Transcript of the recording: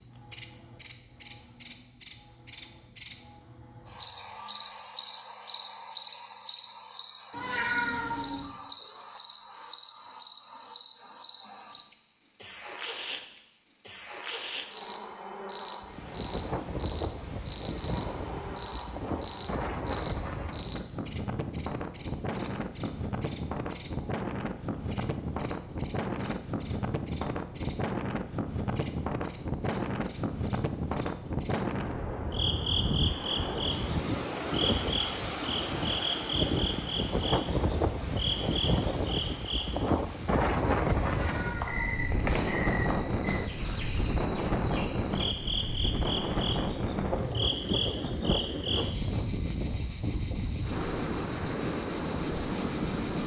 (no speech)